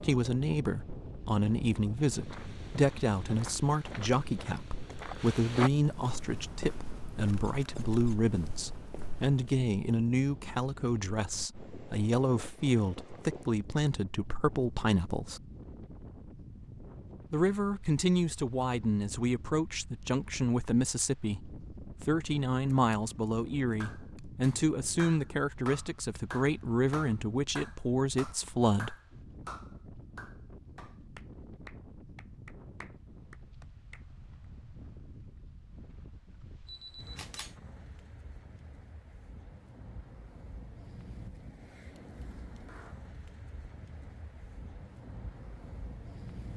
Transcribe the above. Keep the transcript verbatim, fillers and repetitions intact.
He was a neighbor on an evening visit, decked out in a smart jockey cap with a green ostrich tip and bright blue ribbons, and gay in a new calico dress, a yellow field thickly planted to purple pineapples. The river continues to widen as we approach the junction with the Mississippi, thirty-nine miles below Erie, and to assume the characteristics of the great river into which it pours its flood.